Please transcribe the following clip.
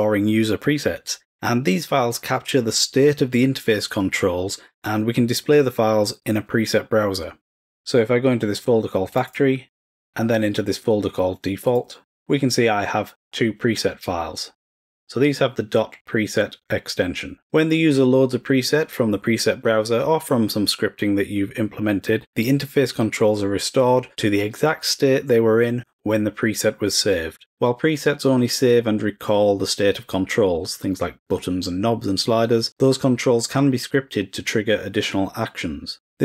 storing user presets. And these files capture the state of the interface controls, and we can display the files in a preset browser. So if I go into this folder called factory, and then into this folder called default, we can see I have 2 preset files. So these have the .preset extension. When the user loads a preset from the preset browser or from some scripting that you've implemented, the interface controls are restored to the exact state they were in when the preset was saved. While presets only save and recall the state of controls, things like buttons and knobs and sliders, those controls can be scripted to trigger additional actions.